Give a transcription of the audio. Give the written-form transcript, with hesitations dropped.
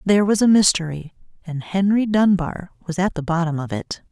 There was a mystery, and Henry Dunbar was at the bottom of it.